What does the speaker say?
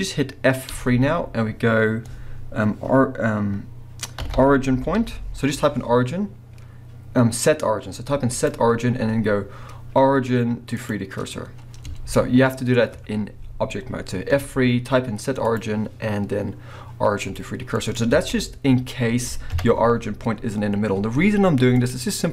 Just hit F3 now and we go origin point. So just type in origin, set origin. So type in set origin and then go origin to 3D cursor. So you have to do that in object mode. So F3, type in set origin and then origin to 3D cursor. So that's just in case your origin point isn't in the middle. The reason I'm doing this is just simple.